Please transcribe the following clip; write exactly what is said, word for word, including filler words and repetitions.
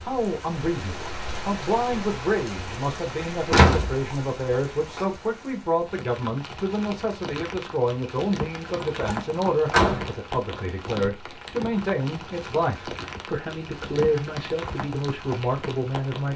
How unreasonable, how blind with rage must have been that administration of affairs which so quickly brought the government to the necessity of destroying its own means of defence in order, as it publicly declared, to maintain its life. For having declared myself to be the most remarkable man of my